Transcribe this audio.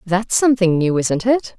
That's something new, isn't it?